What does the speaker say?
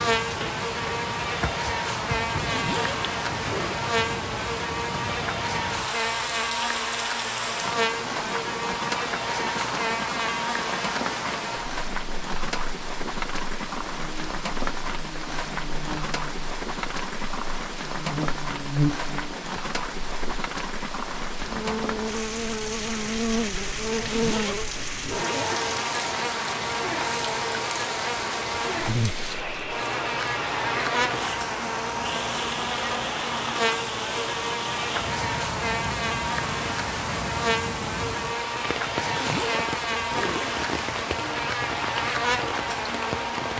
(no speech)